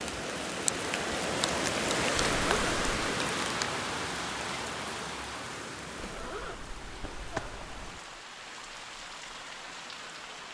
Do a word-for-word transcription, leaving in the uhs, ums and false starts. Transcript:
(no speech)